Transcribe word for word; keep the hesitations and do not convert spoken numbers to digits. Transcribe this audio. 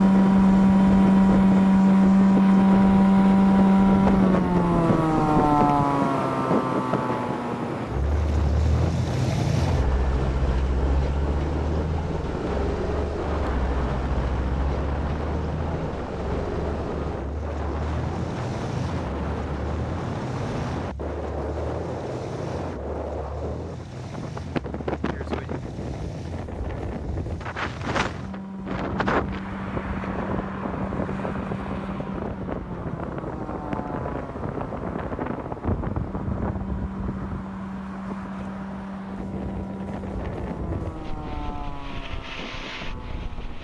(no speech)